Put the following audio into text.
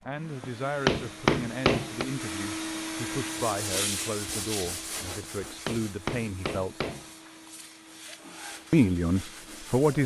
and, desirous of putting an end to the interview, he pushed by her and closed the door, as if to exclude the pain he felt. Million, for what is